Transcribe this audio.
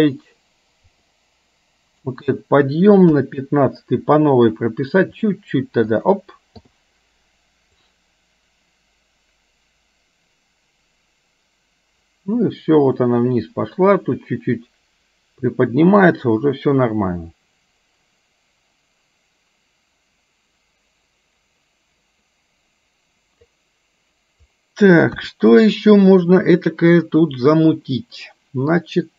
вот этот подъем на 15 по новой прописать чуть-чуть тогда. Оп. Ну и все, вот она вниз пошла, тут чуть-чуть приподнимается, уже все нормально. Так, что еще можно этакое тут замутить? Значит,